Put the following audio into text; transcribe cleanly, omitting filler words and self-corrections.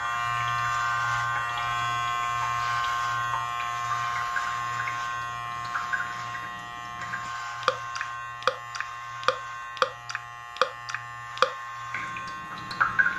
(no speech)